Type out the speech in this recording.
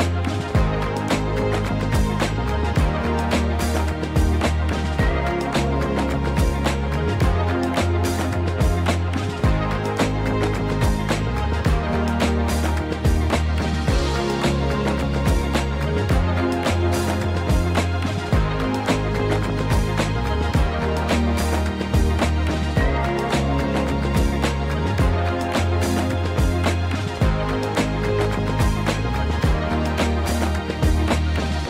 (no speech)